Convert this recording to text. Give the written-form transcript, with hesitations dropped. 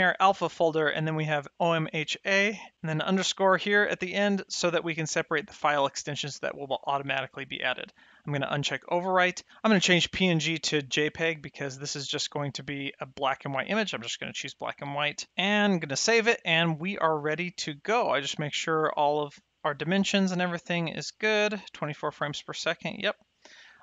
our alpha folder, and then we have OMHA, and then underscore here at the end so that we can separate the file extensions that will automatically be added. I'm going to uncheck overwrite. I'm going to change PNG to JPEG because this is just going to be a black and white image. I'm just going to choose black and white, and I'm going to save it, and we are ready to go. I just make sure all of our dimensions and everything is good. 24 frames per second, yep.